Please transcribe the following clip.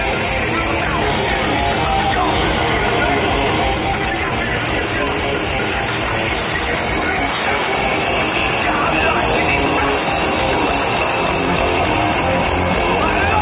(no speech)